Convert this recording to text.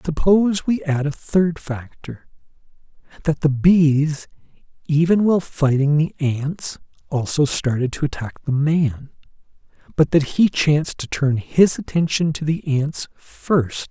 Suppose we add a third factor, that the bees, even while fighting the ants, also started to attack the man, but that he chanced to turn his attention to the ants first,